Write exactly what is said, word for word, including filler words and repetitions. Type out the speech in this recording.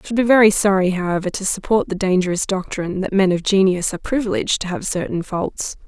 Should be very sorry, however, to support the dangerous doctrine that men of genius are privileged to have certain faults.